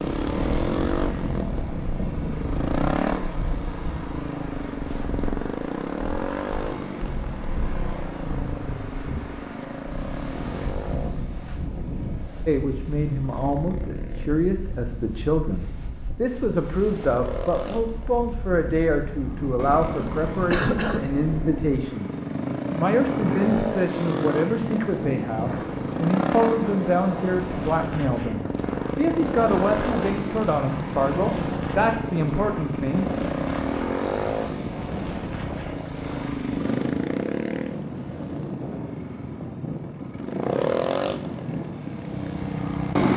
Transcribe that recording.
Which made him almost as curious as the children. This was approved of, but postponed for a day or two to allow for preparations and invitations. Myers is in possession of whatever secret they have, and he follows them downstairs to blackmail them. See if he's got a weapon of any sort on him, Fargo. That's the important thing.